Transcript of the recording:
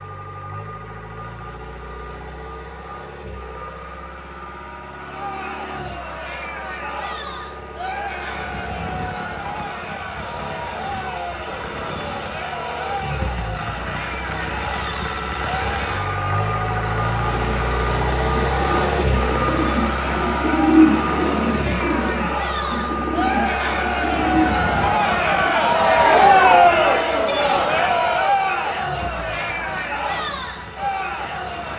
(no speech)